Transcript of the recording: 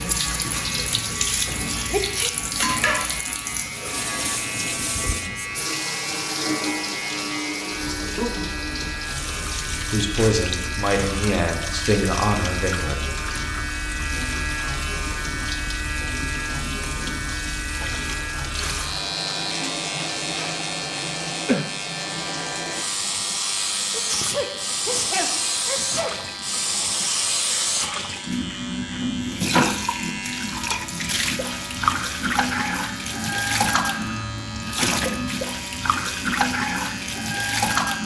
Whose poison might in the end sting the honor of England.